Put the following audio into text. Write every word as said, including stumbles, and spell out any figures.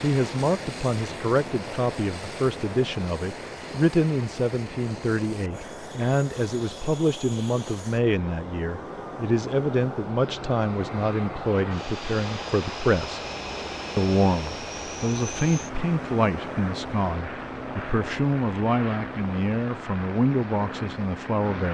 He has marked upon his corrected copy of the first edition of it, written in seventeen thirty-eight, and as it was published in the month of May in that year, it is evident that much time was not employed in preparing for the press. The warm. There was a faint pink light in the sky, a perfume of lilac in the air from the window boxes and the flower beds.